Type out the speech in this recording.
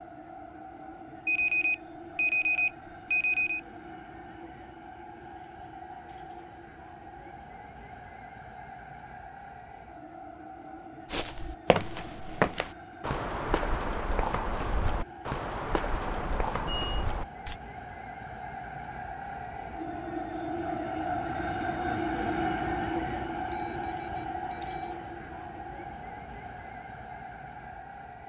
(no speech)